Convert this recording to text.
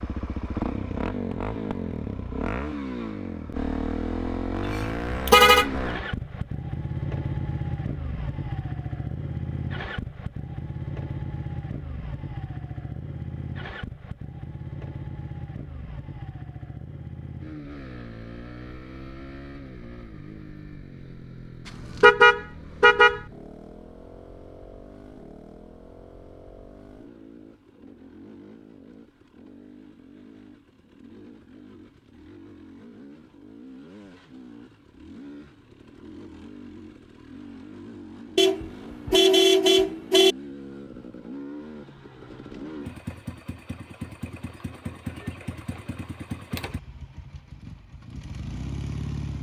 (no speech)